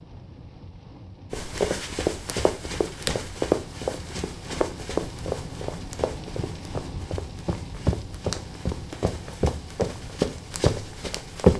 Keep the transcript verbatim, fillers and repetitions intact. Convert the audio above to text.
(no speech)